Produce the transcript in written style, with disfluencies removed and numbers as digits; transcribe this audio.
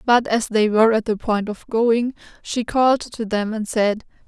But as they were at the point of going, she called to them and said,